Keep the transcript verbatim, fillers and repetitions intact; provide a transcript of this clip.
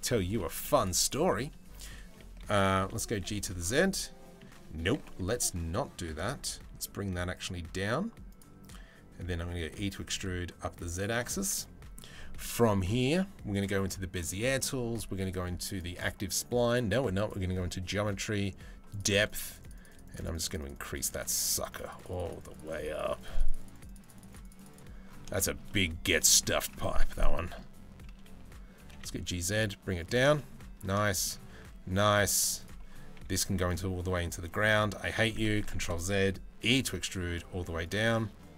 tell you a fun story. Uh, let's go G to the Z. Nope, let's not do that. Let's bring that actually down. And then I'm going to go E to extrude up the Z axis. From here, we're going to go into the Bezier tools. We're going to go into the active spline. No, we're not. We're going to go into geometry, depth, and I'm just going to increase that sucker all the way up. That's a big get stuffed pipe, that one. Let's get G Z, bring it down. Nice, nice. This can go into all the way into the ground. I hate you. Control Z, E to extrude all the way down.